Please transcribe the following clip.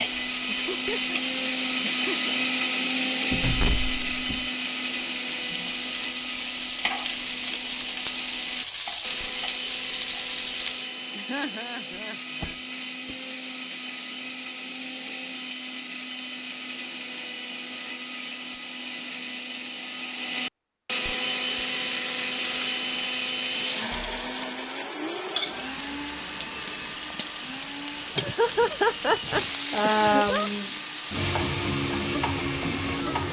(no speech)